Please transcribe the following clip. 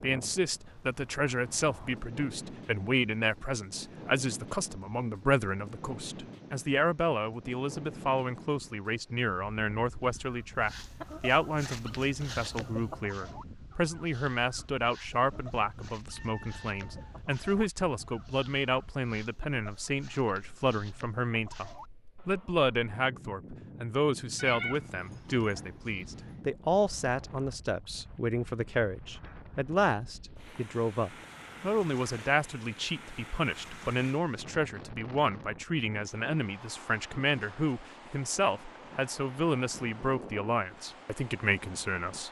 They insist that the treasure itself be produced and weighed in their presence, as is the custom among the Brethren of the Coast. As the Arabella, with the Elizabeth following closely, raced nearer on their northwesterly track, the outlines of the blazing vessel grew clearer. Presently her mast stood out sharp and black above the smoke and flames, and through his telescope Blood made out plainly the pennon of St. George fluttering from her maintop. Let Blood and Hagthorpe, and those who sailed with them, do as they pleased. They all sat on the steps, waiting for the carriage. At last, it drove up. Not only was a dastardly cheat to be punished, but an enormous treasure to be won by treating as an enemy this French commander who, himself, had so villainously broke the alliance. I think it may concern us.